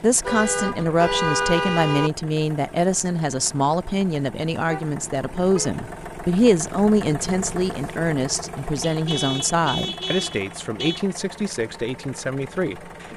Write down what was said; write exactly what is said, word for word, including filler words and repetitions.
This constant interruption is taken by many to mean that Edison has a small opinion of any arguments that oppose him, but he is only intensely in earnest in presenting his own side. United States from eighteen sixty-six to eighteen seventy-three.